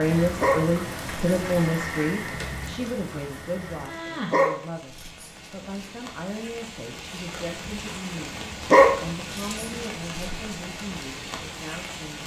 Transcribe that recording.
During this early pitiful mystery, she would have made a good wife and a good mother, but by some irony of fate, she was destined to be used, and the comedy of her husband's youth was now seen